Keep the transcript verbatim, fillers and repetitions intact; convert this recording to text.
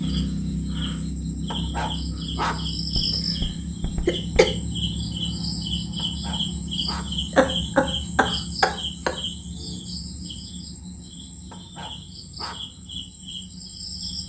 (no speech)